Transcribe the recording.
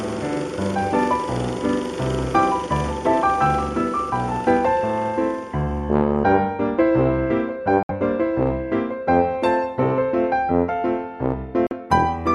(no speech)